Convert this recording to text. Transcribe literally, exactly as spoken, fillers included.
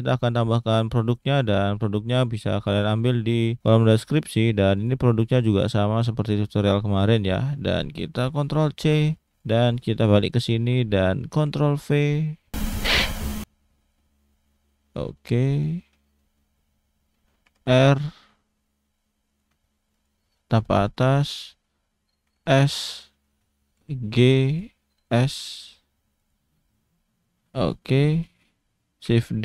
Kita akan tambahkan produknya, dan produknya bisa kalian ambil di kolom deskripsi, dan ini produknya juga sama seperti tutorial kemarin ya. Dan kita kontrol C dan kita balik ke sini dan kontrol V. Oke. R, tab atas, S, G, S. Oke. Shift D.